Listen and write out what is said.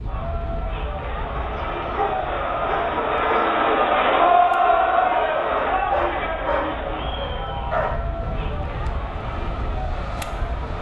(no speech)